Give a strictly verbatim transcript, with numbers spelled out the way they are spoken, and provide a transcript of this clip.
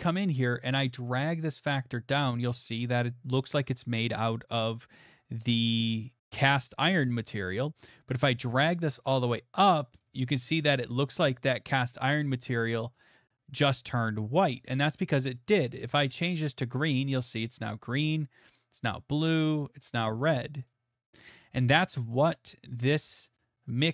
come in here and I drag this factor down, you'll see that it looks like it's made out of the cast iron material. But if I drag this all the way up, you can see that it looks like that cast iron material just turned white. And that's because it did. If I change this to green, you'll see it's now green, it's now blue, it's now red. And that's what this mix